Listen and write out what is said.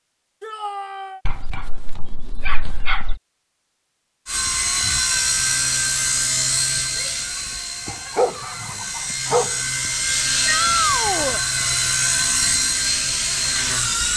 (no speech)